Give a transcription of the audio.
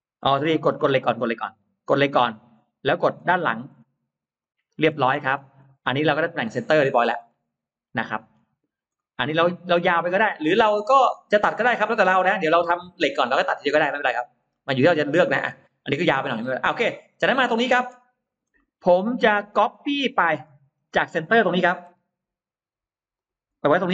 ทีนี้กดเลยก่อนแล้วกดด้านหลังเรียบร้อยครับอันนี้เราก็ได้ตำแหน่งเซนเตอร์เรียบร้อยแล้วนะครับอันนี้เรายาวไปก็ได้หรือเราก็จะตัดก็ได้ครับแล้วแต่เรานะเดี๋ยวเราทำเหล็กก่อนเราก็ตัดทีเดียวก็ได้ไม่เป็นไรครับมันอยู่ที่เราจะเลือกนะอันนี้ก็ยาวไปหน่อยโอเคจากนั้นมาตรงนี้ครับผมจะ copy ไปจากเซนเตอร์ตรงนี้ครับไปไว้ตรงนี้